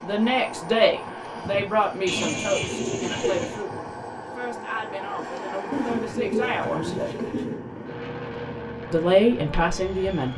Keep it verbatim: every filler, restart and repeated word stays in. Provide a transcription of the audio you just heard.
The next day, they brought me some toast and a plate of food. First, I'd been off for over thirty-six hours. Delay in passing the amendment.